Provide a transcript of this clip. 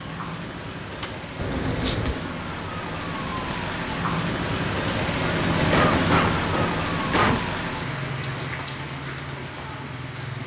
(no speech)